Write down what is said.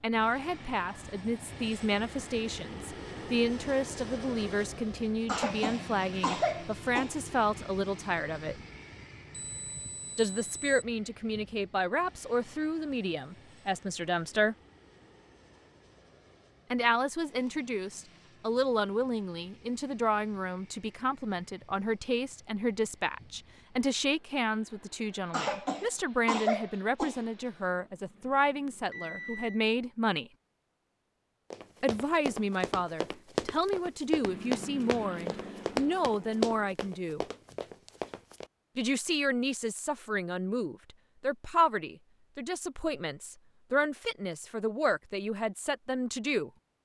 An hour had passed amidst these manifestations. The interest of the believers continued to be unflagging, but Francis felt a little tired of it. "Does the spirit mean to communicate by raps or through the medium?" asked Mr. Dempster. And Alice was introduced, a little unwillingly, into the drawing room to be complimented on her taste and her dispatch, and to shake hands with the two gentlemen. Mr. Brandon had been represented to her as a thriving settler who had made money. "Advise me, my father. Tell me what to do if you see more, and know then more I can do." "Did you see your niece's suffering unmoved? Their poverty, their disappointments, their unfitness for the work that you had set them to do?"